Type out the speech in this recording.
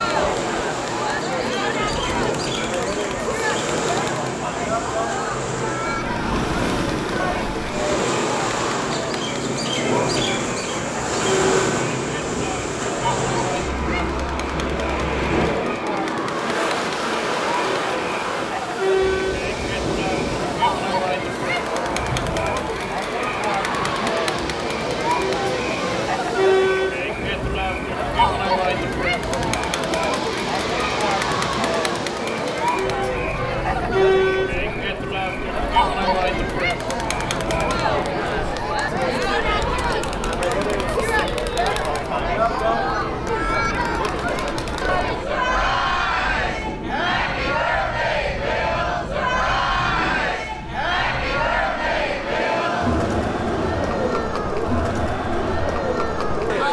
(no speech)